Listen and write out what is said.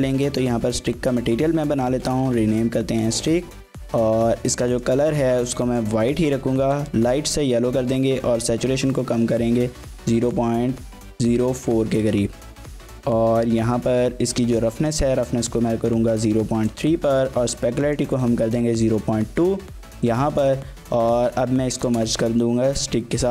लेंगे। तो यहाँ पर स्टिक का मटेरियल मैं बना लेता हूँ, रीनेम करते हैं स्टिक, और इसका जो कलर है उसको मैं वाइट ही रखूँगा, लाइट से येलो कर देंगे और सैचुरेशन को कम करेंगे 0.04 के करीब। और यहाँ पर इसकी जो रफनेस है, रफनेस को मैं करूँगा 0.3 पर, और स्पेकुलरिटी को हम कर देंगे 0.2 यहाँ पर। और अब मैं इसको मर्ज कर दूँगा स्टिक के साथ।